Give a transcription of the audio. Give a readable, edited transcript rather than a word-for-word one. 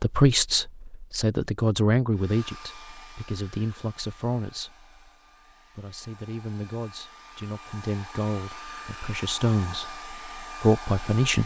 The priests say that the gods are angry with Egypt because of the influx of foreigners. But I see that even the gods do not condemn gold and precious stones brought by Phoenicians.